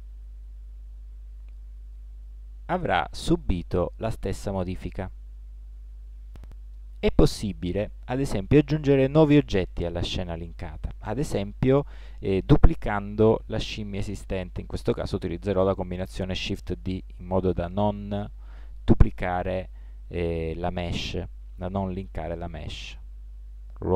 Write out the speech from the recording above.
avrà subito la stessa modifica. È possibile, ad esempio, aggiungere nuovi oggetti alla scena linkata, ad esempio duplicando la scimmia esistente. In questo caso utilizzerò la combinazione Shift-D in modo da non duplicare la mesh, da non linkare la mesh.